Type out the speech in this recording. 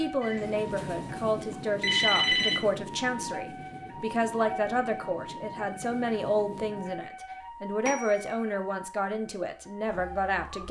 People in the neighbourhood called his dirty shop the Court of Chancery, because like that other court, it had so many old things in it, and whatever its owner once got into it never got out again.